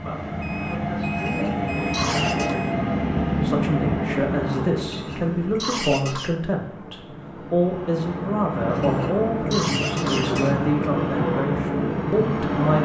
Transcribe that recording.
Well, such a nature as this can be looked upon with contempt, or is rather of all things least worthy of veneration. Ought my